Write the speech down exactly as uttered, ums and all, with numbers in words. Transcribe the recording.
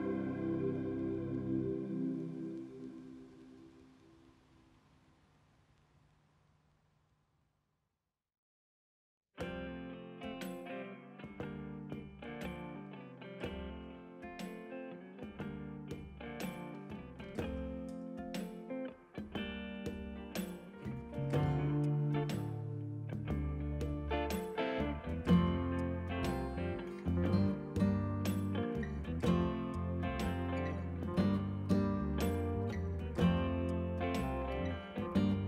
(no speech)